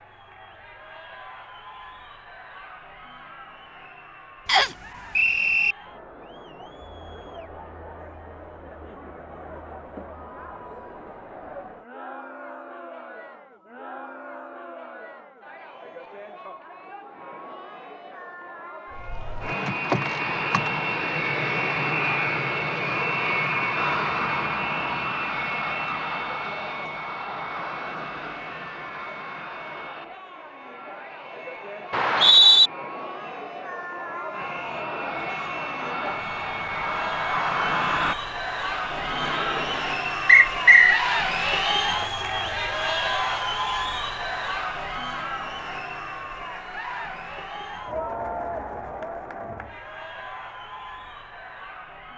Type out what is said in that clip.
(no speech)